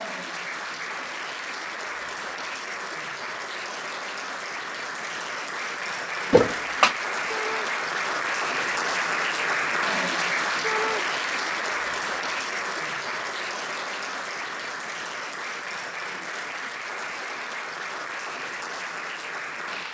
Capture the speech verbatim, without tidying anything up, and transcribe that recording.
(no speech)